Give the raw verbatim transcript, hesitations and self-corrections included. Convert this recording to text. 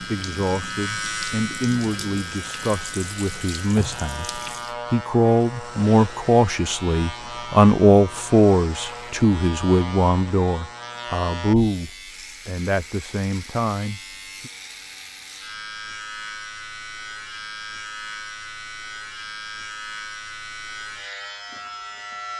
Exhausted and inwardly disgusted with his mishap, he crawled more cautiously on all fours to his wigwam door. Ah-boo! And at the same time,